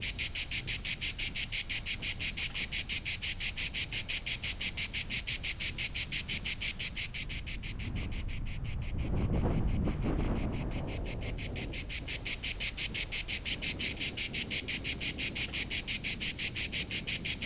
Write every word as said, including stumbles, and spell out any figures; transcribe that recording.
(no speech)